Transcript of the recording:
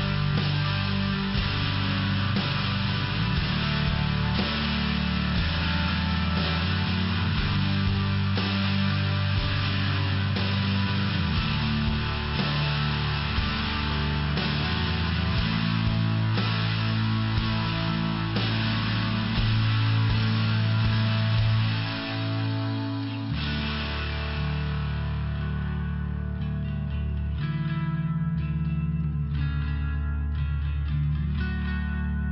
(no speech)